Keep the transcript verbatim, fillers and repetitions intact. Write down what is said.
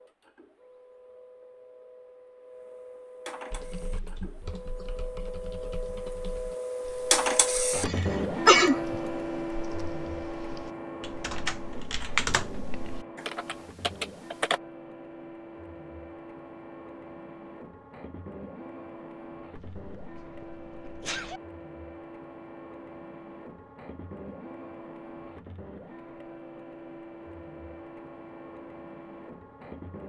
(no speech)